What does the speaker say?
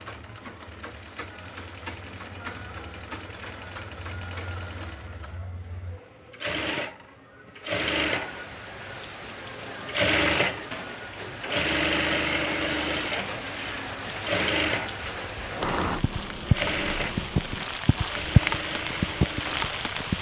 (no speech)